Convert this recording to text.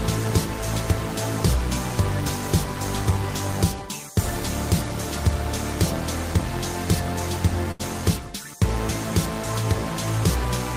(no speech)